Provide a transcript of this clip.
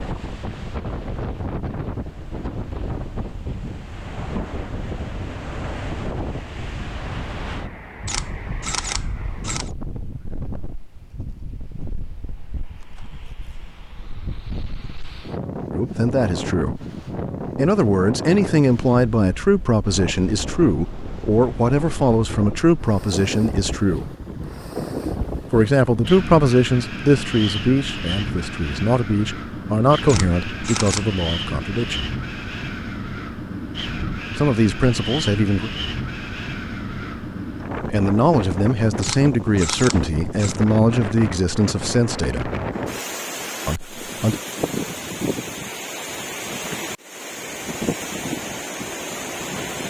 Then that is true. In other words, anything implied by a true proposition is true, or whatever follows from a true proposition is true. For example, the two propositions, this tree is a beech and this tree is not a beech, are not coherent because of the law of contradiction. Some of these principles have even... and the knowledge of them has the same degree of certainty as the knowledge of the existence of sense data.